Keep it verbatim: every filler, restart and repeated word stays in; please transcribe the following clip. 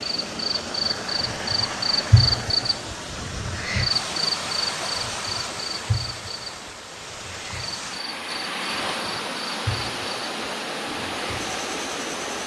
(no speech)